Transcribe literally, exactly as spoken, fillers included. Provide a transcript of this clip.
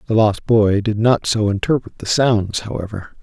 The lost boy did not so interpret the sounds, however.